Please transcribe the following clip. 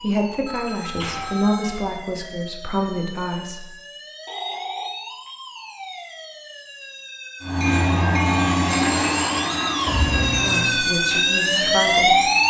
He had thick eyelashes, enormous black whiskers, prominent eyes. Which means tribal.